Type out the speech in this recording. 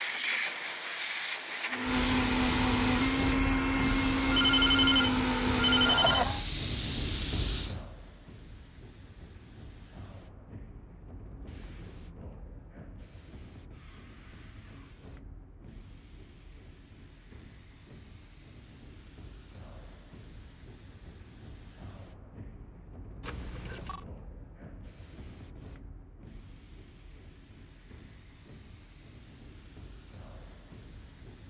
(no speech)